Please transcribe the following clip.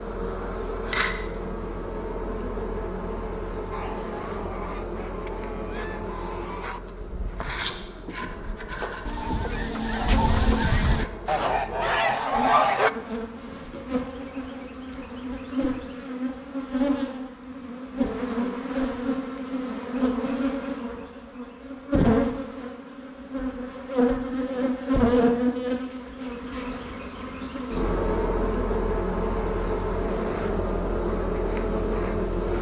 (no speech)